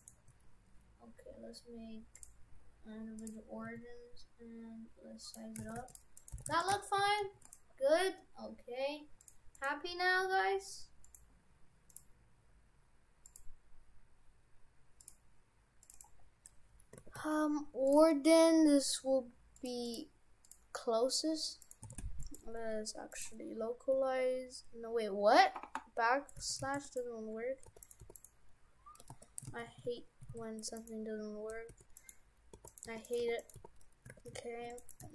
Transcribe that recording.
Okay, let's make a bunch of origins and let's size it up. That look fine? Good? Okay. Happy now, guys? Orden, this will be closest. Let's actually localize. No, wait, what? Backslash doesn't work. I hate when something doesn't work. I hate it. Okay.